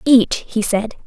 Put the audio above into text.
"Eat," he said.